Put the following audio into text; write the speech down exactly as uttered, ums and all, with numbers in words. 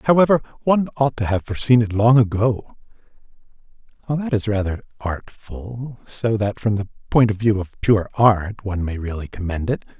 However, one ought to have foreseen it long ago. Well, that is rather artful, so that from the point of view of pure art one may really commend it.